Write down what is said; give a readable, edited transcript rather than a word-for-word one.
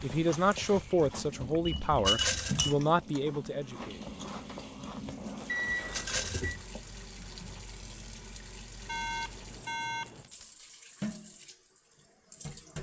If he does not show forth such holy power, he will not be able to educate.